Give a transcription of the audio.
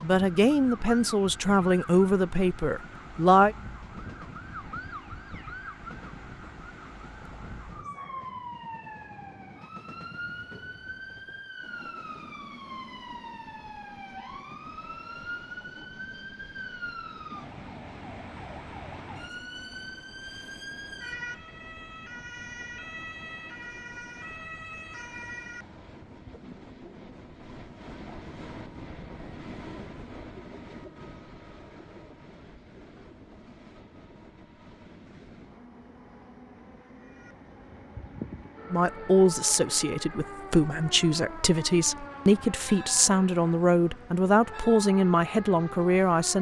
But again, the pencil was traveling over the paper, like... All associated with Fu Manchu's activities. Naked feet sounded on the road, and without pausing in my headlong career, I sent